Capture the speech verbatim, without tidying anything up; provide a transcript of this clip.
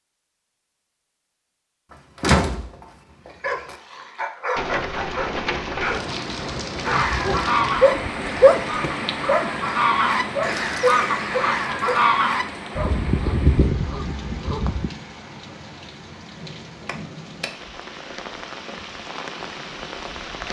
(no speech)